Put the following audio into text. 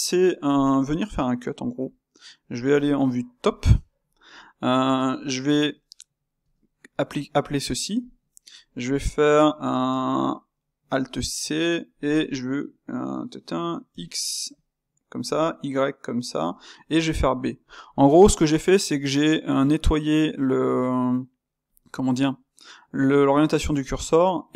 c'est venir faire un cut en gros. Je vais aller en vue top, je vais appeler ceci, je vais faire un Alt-C, et je veux X comme ça, Y comme ça, et je vais faire B. En gros, ce que j'ai fait, c'est que j'ai nettoyé l'orientation du curseur,